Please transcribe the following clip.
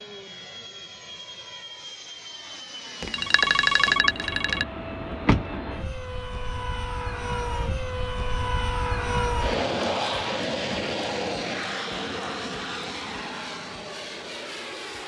(no speech)